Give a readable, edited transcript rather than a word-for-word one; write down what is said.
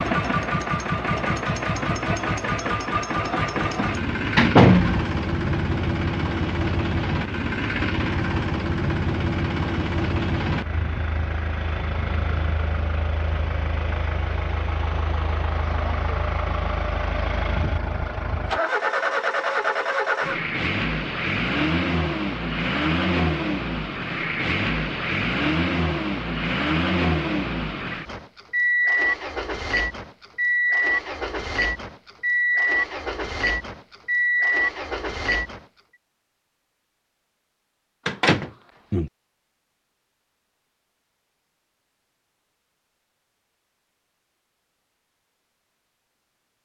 (no speech)